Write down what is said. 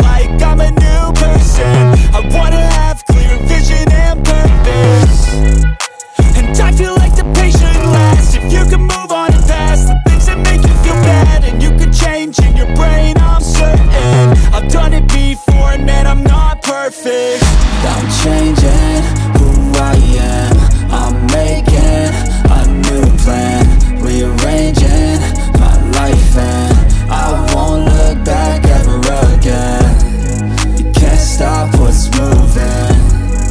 like I'm a new person. I wanna have clear vision and purpose, and I feel like the patient lasts. If you can move on and past the things that make you feel bad, and you can change in your brain, I'm certain. I've done it before and man, I'm not perfect. I'm changing who I am. I'm making a new plan, rearranging my life, and I won't look back ever again. You can't stop what's moving.